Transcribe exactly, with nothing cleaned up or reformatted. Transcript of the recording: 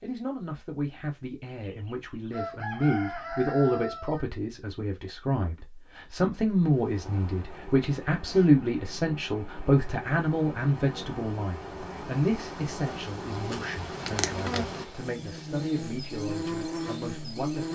It is not enough that we have the air in which we live and move with all of its properties as we have described. Something more is needed, which is absolutely essential both to animal and vegetable life. And this essential is motion, no doubt, to make the study of meteorology a most wonderful